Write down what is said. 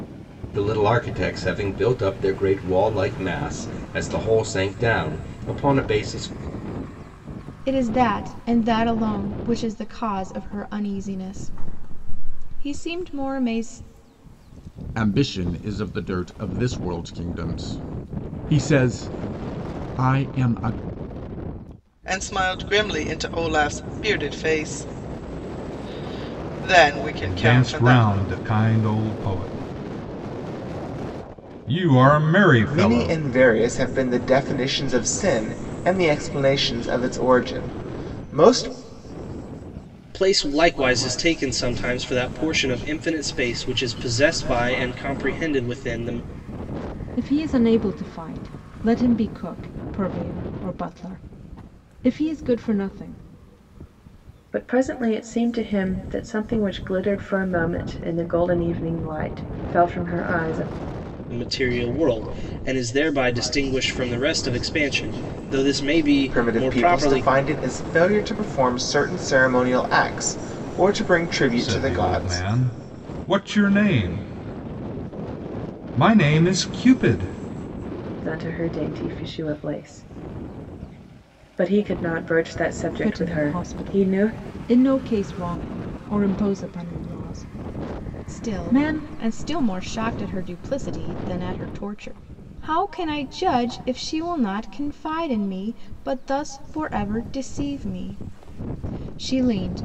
The little architects having built up their great wall-like mass as the whole sank down upon a basis. It is that, and that alone, which is the cause of her uneasiness. He seemed more amazed. Ambition is of the dirt of this world's kingdoms. He says, I am a... and smiled grimly into Olaf's bearded face. Then we can count on round the kind old poet. You are a merry fellow. Many and various have been the definitions of sin and the explanations of its origin. Most place likewise is taken sometimes for that portion of infinite space which is possessed by and comprehended within them. If he is unable to fight, let him be cook, purveyor, or butler. If he is good for nothing. But presently it seemed to him that something which glittered for a moment in the golden evening light fell from her eyes. The material world, and is thereby distinguished from the rest of expansion, though this may be primitive more peoples properly defined it as failure to perform certain ceremonial acts, or to bring tribute to the gods. Old man, what's your name? My name is Cupid. Unto her dainty fichu of lace. But he could not broach that subject with her. He knew in no case wrong or impose upon her laws. Still, and still more shocked at her duplicity than at her torture. How can I judge if she will not confide in me, but thus forever deceive me? She leaned,